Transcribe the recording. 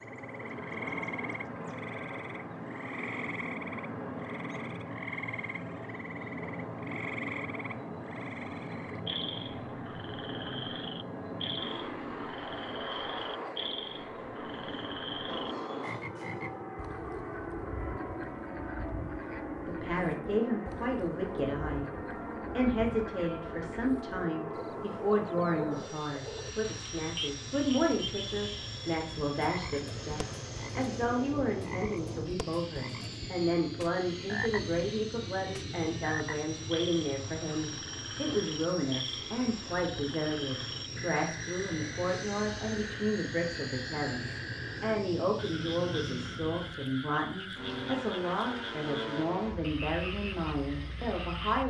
The parrot gave him quite a wicked eye, and hesitated for some time before drawing a card for the snappy "Good morning, Kicker." Maxwell dashed its steps as though he were intending to leap over it, and then plunged into the great heap of letters and telegrams waiting there for him. It was ruinous and quite deserted. Grass grew in the courtyard and between the bricks of the terrace, and the open door was as soft and rotten as a rock that has long been buried in mire. There were high